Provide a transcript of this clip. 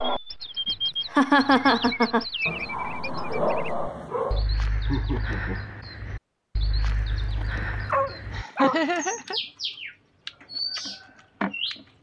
(no speech)